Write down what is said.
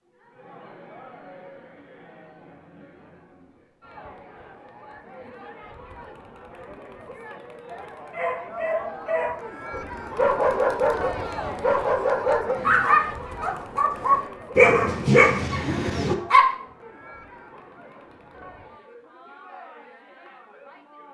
(no speech)